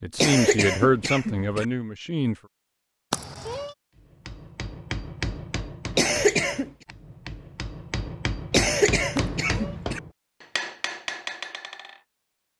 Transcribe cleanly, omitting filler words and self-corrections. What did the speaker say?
It seems he had heard something of a new machine for...